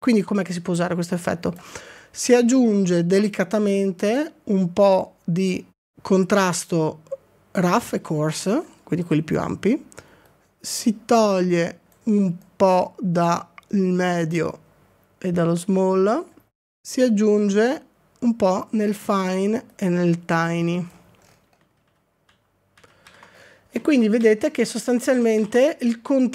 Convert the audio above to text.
Quindi com'è che si può usare questo effetto? Si aggiunge delicatamente un po' di contrasto rough e coarse, quindi quelli più ampi, si toglie un po' dal medio e dallo small, si aggiunge un po' nel fine e nel tiny. E quindi vedete che sostanzialmente